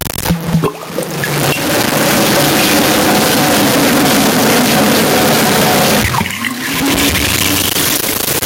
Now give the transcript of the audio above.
(no speech)